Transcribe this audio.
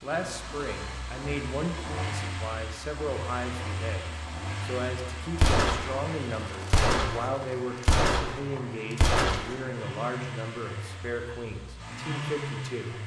Last spring, I made one queen supply several hives with eggs, so as to keep them strong in numbers while they were constantly engaged in rearing a large number of spare queens. 1952.